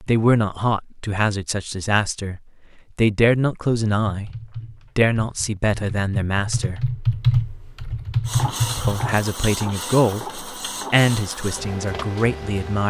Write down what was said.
They were not hot to hazard such disaster. They dared not close an eye, dare not see better than their master. Both has a plating of gold, and his twistings are greatly admired.